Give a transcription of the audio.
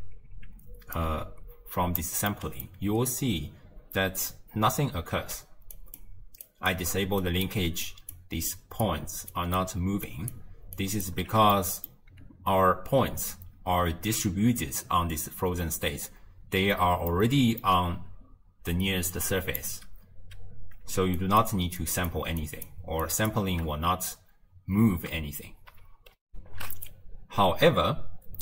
from this sampling, you will see that nothing occurs. I disable the linkage. These points are not moving. This is because our points are distributed on this frozen state. They are already on the nearest surface. So you do not need to sample anything, or sampling will not move anything. However,